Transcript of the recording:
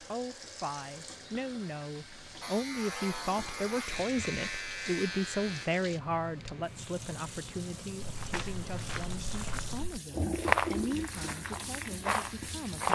Oh, fie. No, no. Only if you thought there were toys in it. It would be so very hard to let slip an opportunity of taking just one piece home of them. And meantime, to tell her what has become of